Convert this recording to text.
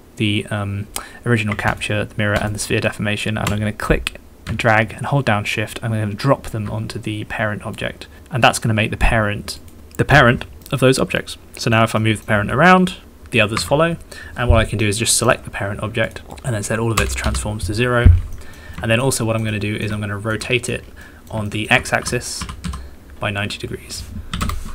the original capture, the mirror and the sphere deformation, and I'm going to click and drag and hold down shift. I'm going to drop them onto the parent object, and that's going to make the parent of those objects. So now if I move the parent around, the others follow, and what I can do is just select the parent object and then set all of its transforms to 0. And then also what I'm going to do is I'm going to rotate it on the x-axis by 90 degrees.